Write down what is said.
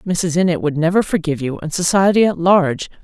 Mrs. Innitt would never forgive you, and society at large